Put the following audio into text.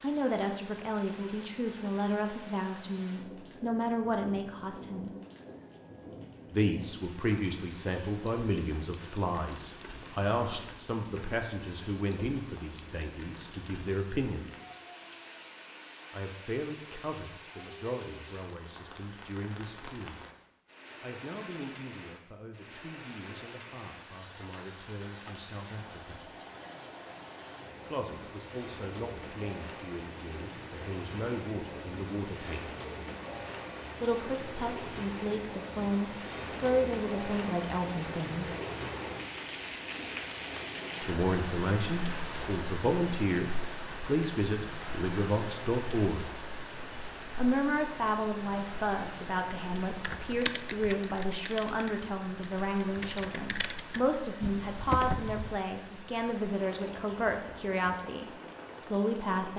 I know that Esterbrook Elliott will be true to the letter of his vows to me, no matter what it may cost him. These were previously sampled by millions of flies. I asked some of the passengers who went in for these dainties to give their opinion. I have fairly covered the majority of railway systems during this period. I have now been in India for over 2 years and a half after my return from South Africa. Closet was also not cleaned during the journey, as there was no water in the water tank. Little crisp puffs and flakes of foam scurried over the point like elephant things. For more information, or to volunteer, please visit LibriVox.org. A murmurous babble of life buzzed about the hamlet, pierced through by the shrill undertones of the wrangling children, most of whom had paused in their play to scan the visitors with covert curiosity. Slowly past